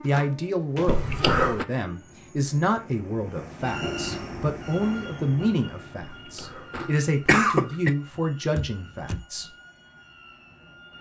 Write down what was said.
The ideal world for them is not a world of facts, but only of the meaning of facts. It is a point of view for judging facts.